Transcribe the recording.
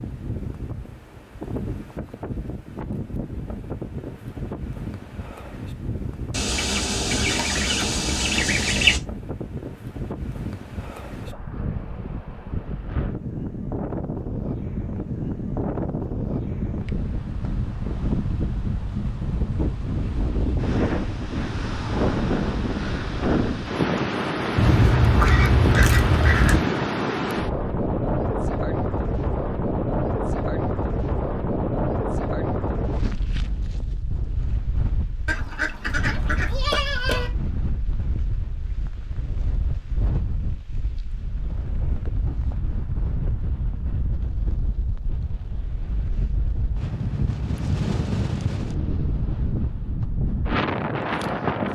(no speech)